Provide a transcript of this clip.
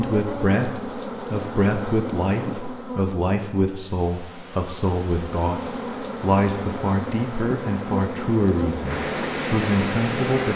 with breath, of breath with life, of life with soul, of soul with God, lies the far deeper and far truer reason, whose insensible